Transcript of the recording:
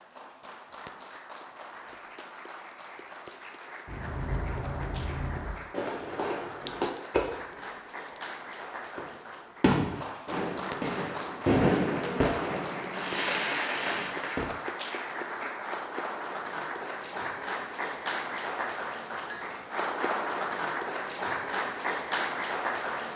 (no speech)